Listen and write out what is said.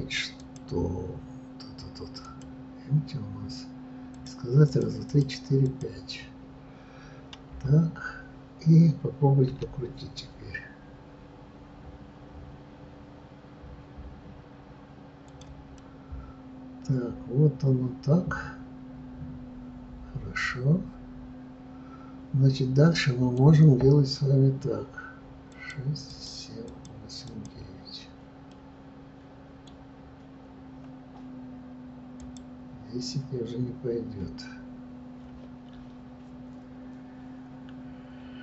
что тут. Видите, у нас сказать раз, два, три, 4, 5. Так, и попробовать покрутить теперь. Так, вот оно так. Хорошо. Значит, дальше мы можем делать с вами так. 6, 7, 8, 9. 10 уже не пойдет.